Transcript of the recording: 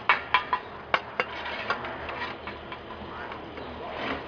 (no speech)